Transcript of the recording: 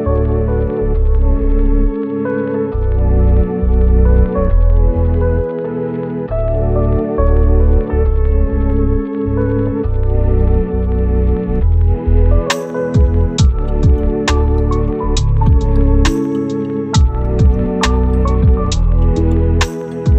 (no speech)